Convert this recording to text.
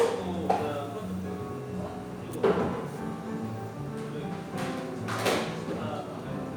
(no speech)